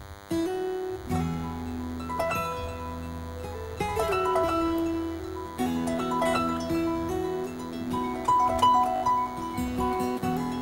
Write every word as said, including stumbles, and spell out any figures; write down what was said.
(no speech)